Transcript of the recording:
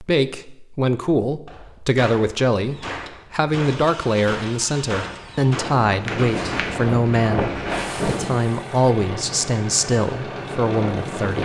Bake, when cool, together with jelly, having the dark layer in the center. Then tide wait for no man, but time always stands still for a woman of 30.